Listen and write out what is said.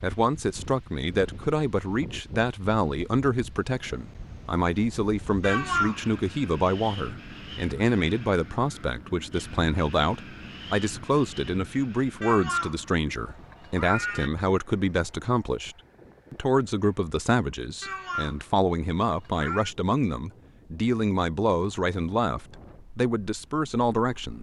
At once it struck me that could I but reach that valley under his protection, I might easily from thence reach Nukuhiva by water, and animated by the prospect which this plan held out, I disclosed it in a few brief words to the stranger, and asked him how it could be best accomplished. Towards a group of the savages, and following him up, I rushed among them, dealing my blows right and left. They would disperse in all directions.